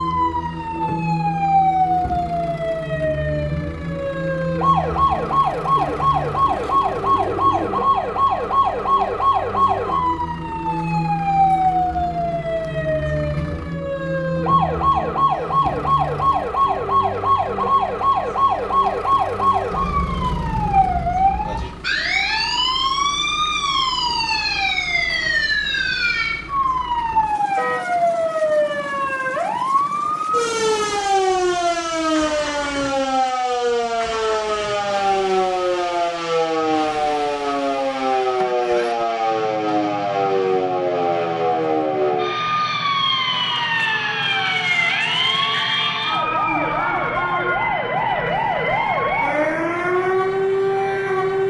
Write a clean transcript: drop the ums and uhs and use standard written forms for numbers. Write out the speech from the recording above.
(no speech)